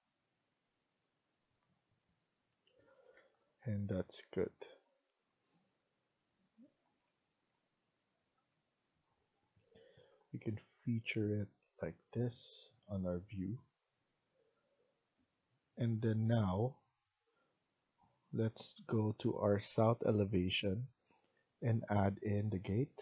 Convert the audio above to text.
And that's good. We can feature it like this on our view. And then now, let's go to our south elevation and add in the gate.